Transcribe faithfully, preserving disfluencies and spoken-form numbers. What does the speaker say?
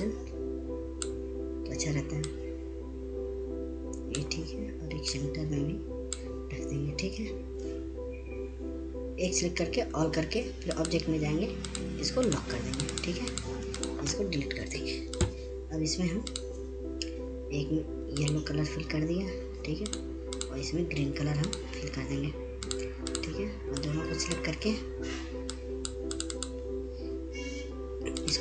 तो अच्छा रहता है ये, ठीक है। और एक सेंटर में भी रख देंगे, ठीक है। एक क्लिक करके ऑल करके फिर ऑब्जेक्ट में जाएंगे, इसको लॉक कर देंगे, ठीक है। इसको डिलीट कर देंगे। अब इसमें हम एक येलो कलर फिल कर दिया, ठीक है। और इसमें ग्रीन कलर हम फिल कर देंगे, ठीक है। और दोनों को सिलेक्ट करके